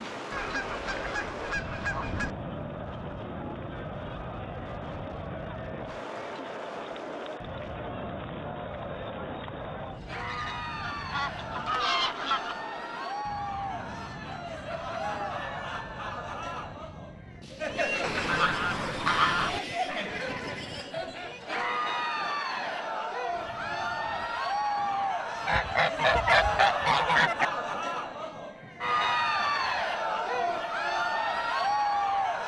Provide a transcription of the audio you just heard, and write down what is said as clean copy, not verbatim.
(no speech)